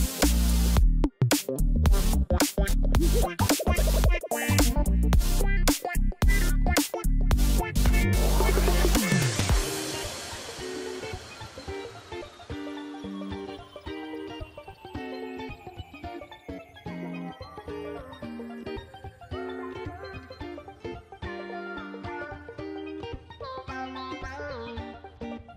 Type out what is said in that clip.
(no speech)